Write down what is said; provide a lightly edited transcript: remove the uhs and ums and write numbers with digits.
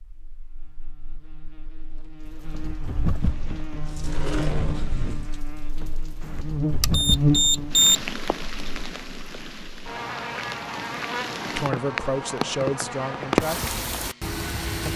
Point of approach that showed strong interest.